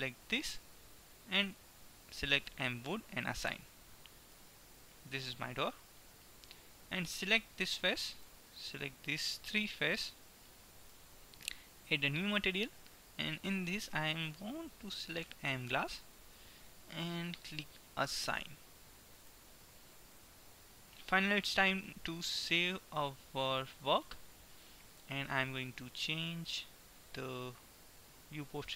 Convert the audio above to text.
like this and select embed and assign. This is my door, and select this face, select these 3 face, add a new material, and in this I want to select glass and click assign. Finally, it's time to save our work, and I'm going to change the viewport